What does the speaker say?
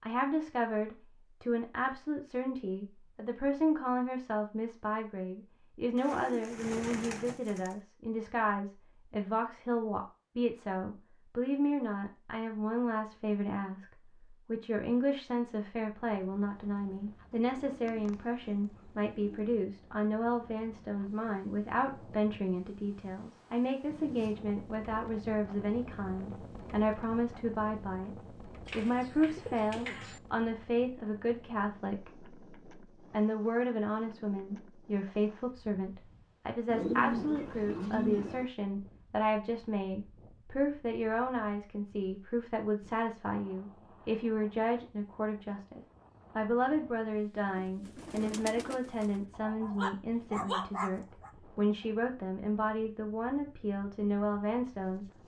I have discovered to an absolute certainty that the person calling herself Miss Bygrave is no other than the woman who visited us in disguise at Vauxhall Walk. Be it so. Believe me or not, I have one last favor to ask, which your English sense of fair play will not deny me. The necessary impression might be produced on Noel Vanstone's mind without venturing into details. I make this engagement without reserves of any kind, and I promise to abide by it. If my proofs fail, on the faith of a good Catholic and the word of an honest woman, your faithful servant, I possess absolute proof of the assertion that I have just made, proof that your own eyes can see, proof that would satisfy you, if you were judge in a court of justice. My beloved brother is dying, and his medical attendant summons me instantly to Zurich. When she wrote them, embodied the one appeal to Noel Vanstone